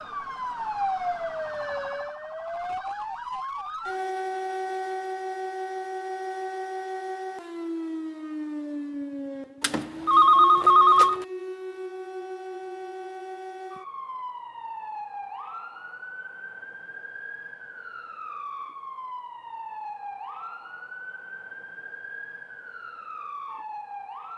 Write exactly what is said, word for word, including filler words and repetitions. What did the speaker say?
(no speech)